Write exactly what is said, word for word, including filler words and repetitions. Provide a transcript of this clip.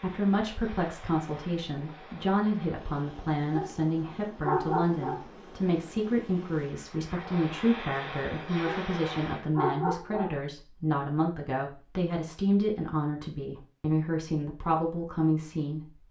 After much perplexed consultation, John had hit upon the plan of sending Hepburn to London to make secret inquiries respecting the true character and commercial position of the man whose creditors, not a month ago, they had esteemed it an honour to be, and rehearsing the probable coming scene.